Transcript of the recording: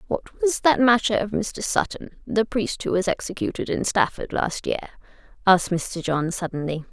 What was that matter of Mr. Sutton, the priest who was executed in Stafford last year?" asked Mr. John suddenly.